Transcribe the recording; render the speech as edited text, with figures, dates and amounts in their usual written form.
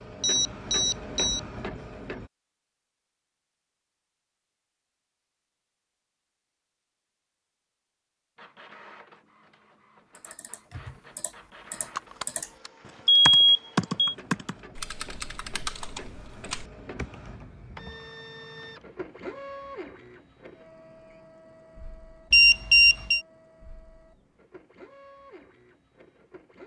(no speech)